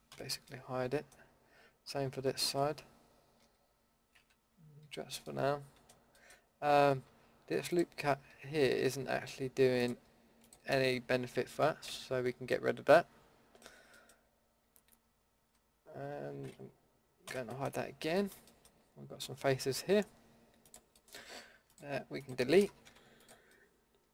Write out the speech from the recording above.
basically hide it. Same for this side, just for now. This loop cut here isn't actually doing any benefit for us, so we can get rid of that. And I'm going to hide that again. I've got some faces here that we can delete.